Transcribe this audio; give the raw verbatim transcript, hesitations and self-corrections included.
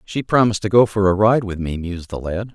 She promised to go for a ride with me, mused the lad.